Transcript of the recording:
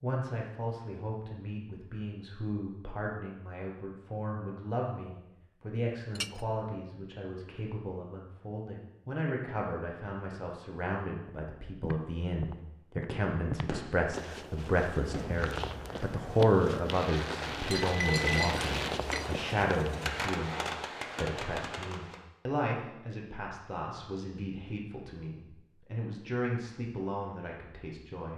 Once I falsely hoped to meet with beings who, pardoning my outward form, would love me for the excellent qualities which I was capable of unfolding. When I recovered, I found myself surrounded by the people of the inn. Their countenance expressed a breathless terror, but the horror of others appeared only as a mockery, a shadow of fear that oppressed me. My life, as it passed thus, was indeed hateful to me, and it was during sleep alone that I could taste joy.